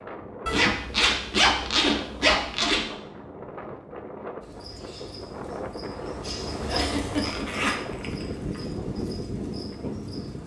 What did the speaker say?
(no speech)